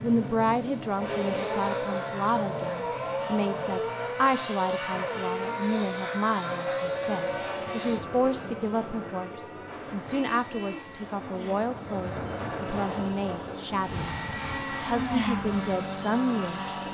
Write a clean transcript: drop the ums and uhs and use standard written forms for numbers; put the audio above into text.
When the bride had drunk and they had got upon Falada again, the maid said, I shall ride upon Falada, and you may have mine instead. So she was forced to give up her horse, and soon afterwards to take off her royal clothes and put on her maid's shabby ones. Her husband had been dead some years,